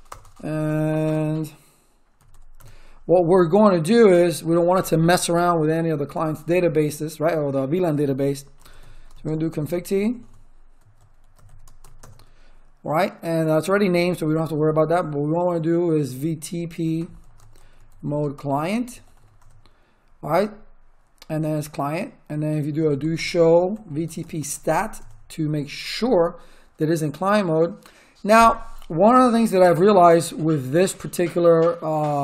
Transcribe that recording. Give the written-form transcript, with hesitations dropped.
And what we're going to do is, we don't want it to mess around with any of the client's databases, right? Or the VLAN database. So we're going to do config T. Right, and it's already named, so we don't have to worry about that. But what we want to do is VTP mode client, right? And then it's client, and then if you do show VTP stat to make sure that it's in client mode. Now, one of the things that I've realized with this particular